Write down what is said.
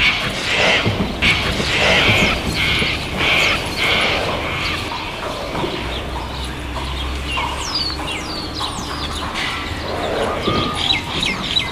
(no speech)